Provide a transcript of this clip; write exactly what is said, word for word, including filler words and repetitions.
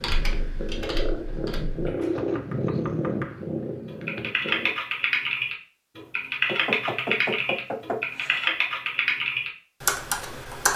(no speech)